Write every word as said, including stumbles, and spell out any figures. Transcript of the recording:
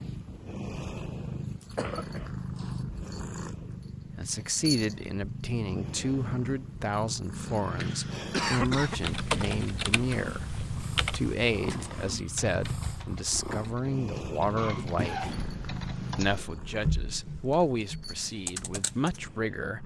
and succeeded in obtaining two hundred thousand florins from a merchant named Demir to aid, as he said, in discovering the water of life. Enough with judges. We'll always proceed with much rigor